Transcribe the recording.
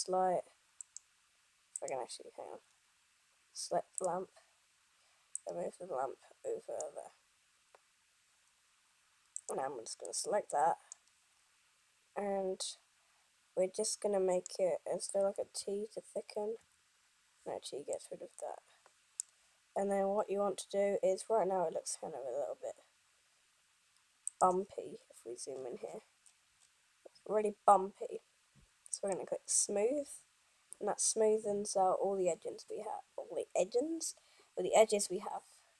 light. If I can actually, hang on. Select lamp. Then move the lamp over there. And I'm just going to select that. And we're just going to make it as though like a T to thicken. No, T gets rid of that. And then what you want to do is, right now it looks kind of a little bit bumpy if we zoom in here. It's really bumpy. So we're going to click smooth, and that smoothens out all the edges we have. All the edges we have.